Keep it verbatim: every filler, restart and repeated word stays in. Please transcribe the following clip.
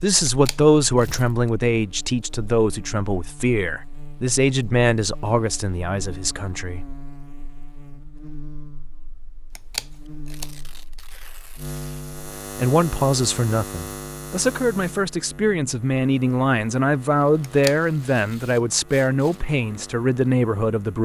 This is what those who are trembling with age teach to those who tremble with fear. This aged man is august in the eyes of his country. And one pauses for nothing. Thus occurred my first experience of man-eating lions, and I vowed there and then that I would spare no pains to rid the neighborhood of the